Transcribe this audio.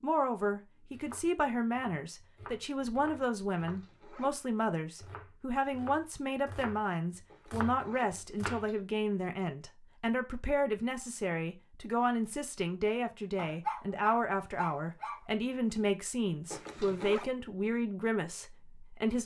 Moreover, he could see by her manners that she was one of those women, mostly mothers, who having once made up their minds will not rest until they have gained their end, and are prepared, if necessary, to go on insisting day after day and hour after hour, and even to make scenes, to a vacant, wearied Grimace, and his